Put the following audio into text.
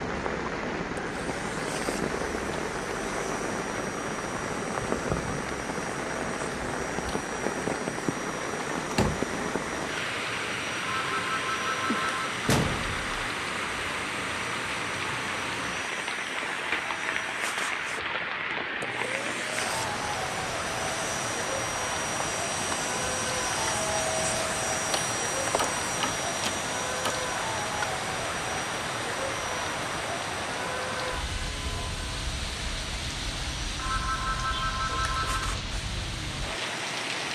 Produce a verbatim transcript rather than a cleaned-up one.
(no speech)